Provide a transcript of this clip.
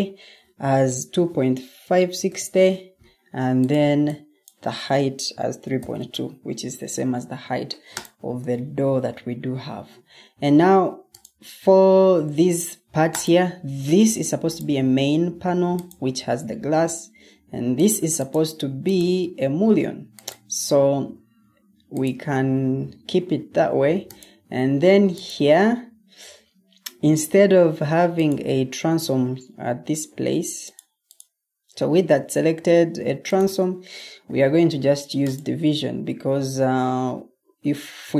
as 2.560 and then the height as 3.2, which is the same as the height of the door that we do have. And now for these parts here, this is supposed to be a main panel which has the glass, and this is supposed to be a mullion. So we can keep it that way. And then here, instead of having a transom at this place, so with that selected, a transom, we are going to just use division, because if